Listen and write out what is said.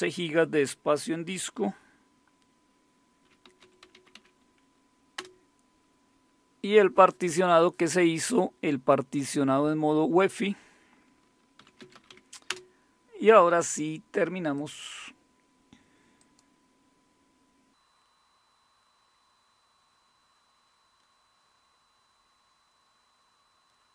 GB de espacio en disco. Y el particionado que se hizo, el particionado en modo UEFI. Y ahora sí terminamos.